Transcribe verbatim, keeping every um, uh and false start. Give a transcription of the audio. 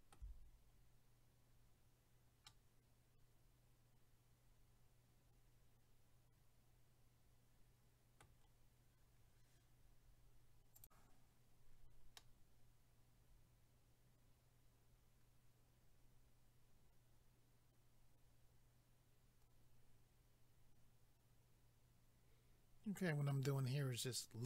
Okay, what I'm doing here is just